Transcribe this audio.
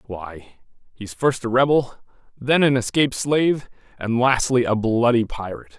Why, he's first a rebel, then an escaped slave, and lastly a bloody pirate.